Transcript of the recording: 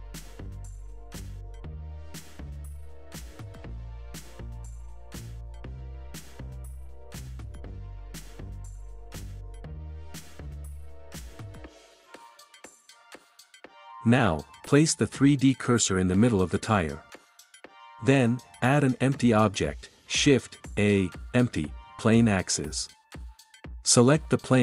Now, place the 3D cursor in the middle of the tire. Then, add an empty object, Shift, A, Empty, Plane Axis. Select the plane